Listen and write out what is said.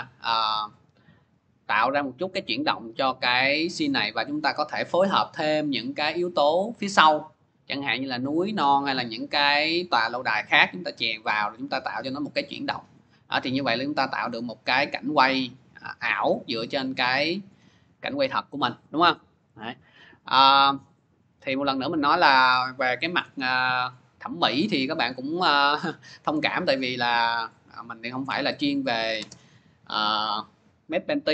tạo ra một chút cái chuyển động cho cái scene này, và chúng ta có thể phối hợp thêm những cái yếu tố phía sau, chẳng hạn như là núi non hay là những cái tòa lâu đài khác, chúng ta chèn vào để chúng ta tạo cho nó một cái chuyển động. Thì như vậy là chúng ta tạo được một cái cảnh quay ảo dựa trên cái cảnh quay thật của mình, đúng không? Đấy. Thì một lần nữa mình nói là về cái mặt thẩm mỹ thì các bạn cũng thông cảm, tại vì là mình thì không phải là chuyên về matte painting.